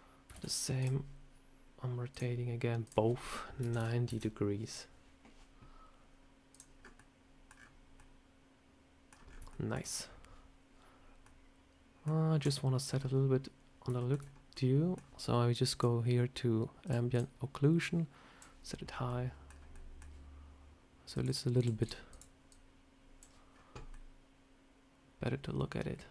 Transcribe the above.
The same, I'm rotating again both 90 degrees. Nice. I just want to set a little bit on the look due, so I just go here to ambient occlusion, set it high, so it's a little bit better to look at it.